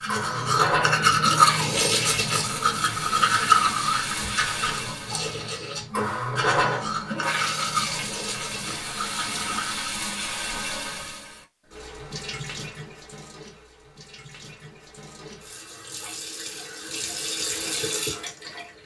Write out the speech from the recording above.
(no speech)